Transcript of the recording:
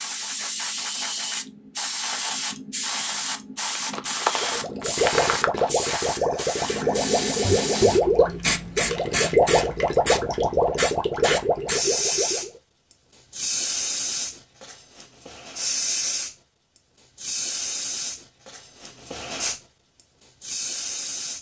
(no speech)